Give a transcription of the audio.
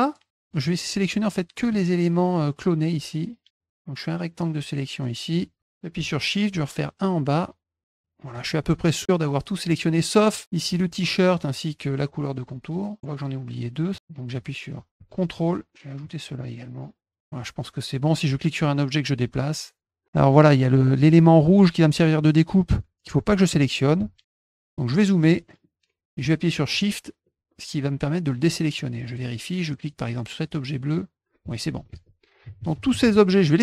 je vais sélectionner en fait que les éléments clonés ici. Donc je fais un rectangle de sélection ici. J'appuie sur Shift, je vais refaire un en bas. Voilà, je suis à peu près sûr d'avoir tout sélectionné, sauf ici le t-shirt ainsi que la couleur de contour. On voit que j'en ai oublié 2. Donc j'appuie sur CTRL, je vais ajouter cela également. Voilà, je pense que c'est bon. Si je clique sur un objet que je déplace. Alors voilà, il y a l'élément rouge qui va me servir de découpe, qu'il ne faut pas que je sélectionne. Donc je vais zoomer, et je vais appuyer sur Shift, ce qui va me permettre de le désélectionner. Je vérifie, je clique par exemple sur cet objet bleu. Oui, c'est bon. Donc tous ces objets, je vais les